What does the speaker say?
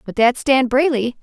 But that's Dan Braley.